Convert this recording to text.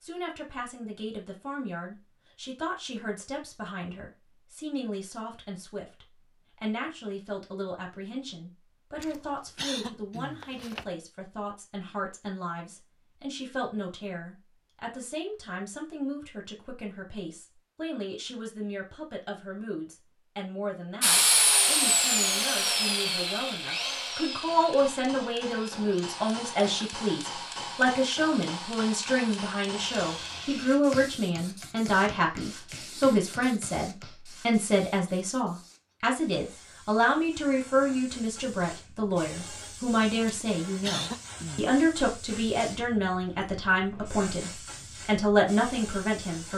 Soon after passing the gate of the farmyard, she thought she heard steps behind her, seemingly soft and swift, and naturally felt a little apprehension. But her thoughts flew to the one hiding place for thoughts and hearts and lives, and she felt no terror. At the same time, something moved her to quicken her pace. Plainly, she was the mere puppet of her moods, and more than that, any cunning nurse who knew her well enough could call or send away those moods almost as she pleased. Like a showman pulling strings behind a show, he grew a rich man and died happy, so his friends said, and said as they saw. As it is, allow me to refer you to Mr. Brett, the lawyer, whom I dare say you know. He undertook to be at Durnmelling at the time appointed, and to let nothing prevent him from